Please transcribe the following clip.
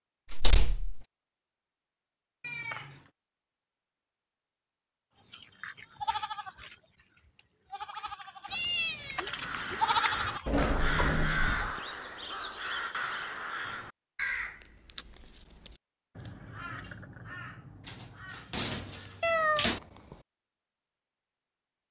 (no speech)